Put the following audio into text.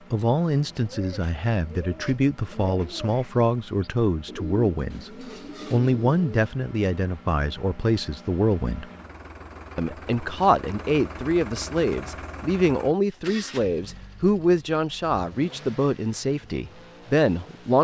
Of all instances I have that attribute the fall of small frogs or toads to whirlwinds, only one definitely identifies or places the whirlwind. And caught and ate 3 of the slaves, leaving only 3 slaves who, with Janshah, reached the boat in safety. Then,